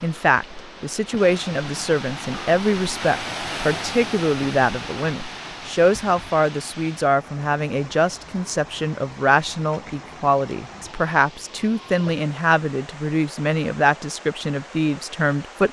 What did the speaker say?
In fact, the situation of the servants in every respect, particularly that of the women, shows how far the Swedes are from having a just conception of rational equality. It's perhaps too thinly inhabited to produce many of that description of thieves termed foot